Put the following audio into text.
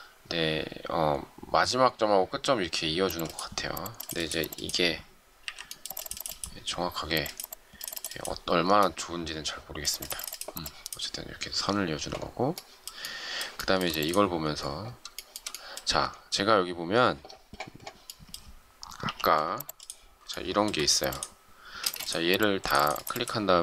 네, 마지막 점하고 끝점 이렇게 이어주는 것 같아요. 근데 이제 이게 정확하게 얼마나 좋은지는 잘 모르겠습니다. 어쨌든 이렇게 선을 이어주는 거고, 그 다음에 이제 이걸 보면서, 자, 제가 여기 보면 아까 자 이런 게 있어요. 자, 얘를 다 클릭한 다음에